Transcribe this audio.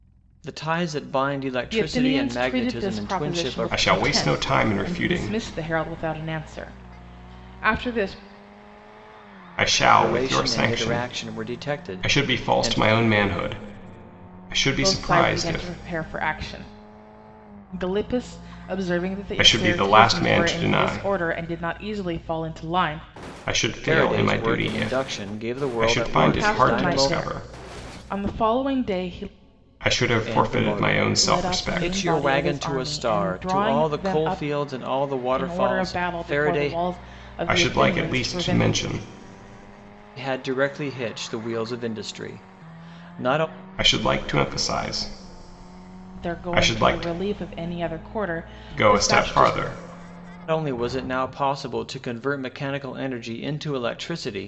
The ties that bind electricity and magnetism and twinship are... I shall waste no time in refuting. Dismiss the herald without an answer. After this... I shall, with your sanction, were detected. I should be false to my own manhood. I should be surprised if... prepare for action. Gylippus, observing that the I should be the last man to deny. Order and did not easily fall into line. I should fail in my duty if... I should find it hard to discover. On the following day, he... I should have forfeited my own self-respect. Hitch your wagon to a star, to all the coal fields and all the waterfalls. Faraday... I should like at least to mention... had directly hitched the wheels of industry. I should like to emphasize. I should like to relief of any other quarter. Go a step farther. Not only was it now possible to convert mechanical energy into electricity,